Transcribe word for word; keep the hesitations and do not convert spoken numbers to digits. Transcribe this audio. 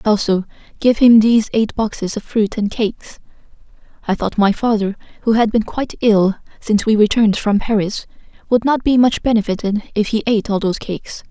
Also, give him these eight boxes of fruit and cakes. I thought my father, who had been quite ill since we returned from Paris, would not be much benefited if he ate all those cakes,